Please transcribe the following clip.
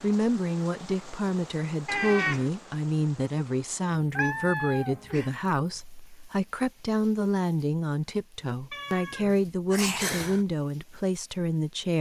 Remembering what Dick Parmenter had told me, I mean that every sound reverberated through the house, I crept down the landing on tiptoe. I carried the woman to the window and placed her in the chair.